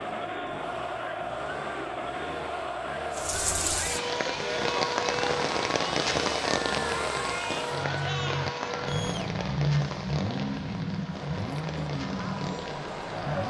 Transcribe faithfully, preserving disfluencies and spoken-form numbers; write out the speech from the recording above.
(no speech)